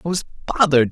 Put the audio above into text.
I was bothered